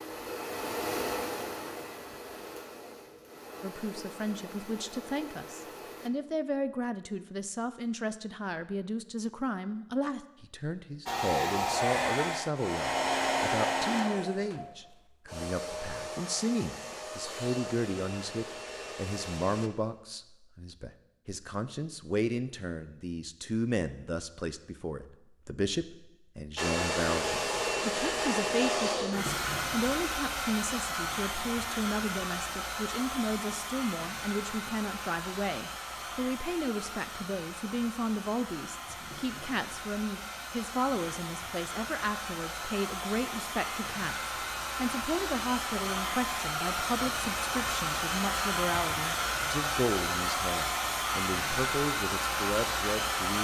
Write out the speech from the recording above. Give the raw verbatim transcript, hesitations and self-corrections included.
or proofs of friendship with which to thank us. And if their very gratitude for this self-interested hire be adduced as a crime, alas—" He turned his head and saw a little Savoyard, about two years of age, coming up the path and singing, his hurdy-gurdy on his hip and his marble-box on his back. His conscience weighed in turn these two men thus placed before it, the bishop and Jean Valjean. The cat is a faithless domestic, and only kept from necessity to oppose to another domestic, which incommodes us still more, and which we cannot drive away. For we pay no respect to those who, being fond of all beasts, keep cats for a meat. His followers in this place ever afterwards paid a great respect to cats, and supported the hospital in question by public subscriptions with much liberality. Of gold in his hand, and empurpled with its blood red green